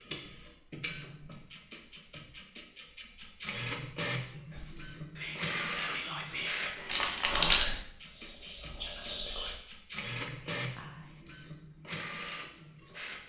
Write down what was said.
We like beer.